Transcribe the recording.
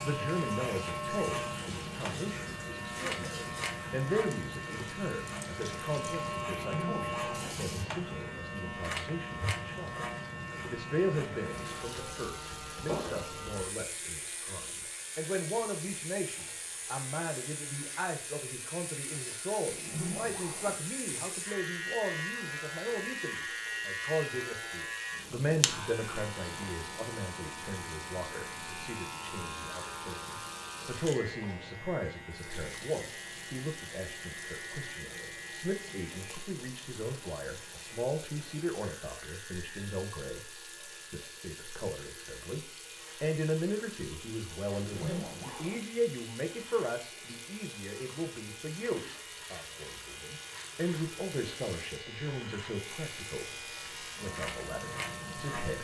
The German knowledge of tone is composition, and their music is heard as a complex of psychology, and particularly as the improvisation of the child. This veil had been, from the first, mixed up more or less in its crime. And when one of these nations, a man with the ice of his country in his soul, might instruct me how to play the warm music of my own Italy, I called it a fool. The man's democratic ideas automatically turned to his locker and proceeded to change the outer surface. Petrola seemed surprised at this apparent warmth. He looked at Ashton-Kirk questioningly. Smith's agent quickly reached his own flyer, a small two-seater ornithopter finished in dull gray, Smith's favorite color, incidentally, and in a minute or two he was well underway. The easier you make it for us, the easier it will be for you, Osborne told him. And with all their scholarship, the Germans are so practical. Went on the ladder. His head